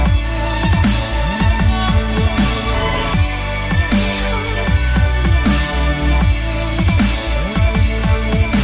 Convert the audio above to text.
(no speech)